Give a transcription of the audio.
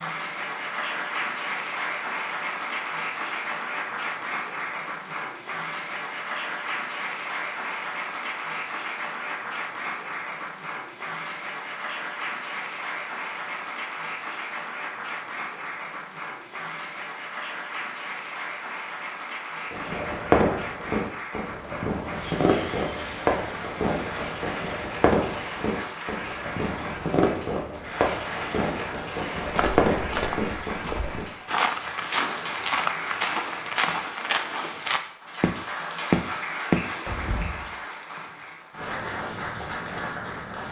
(no speech)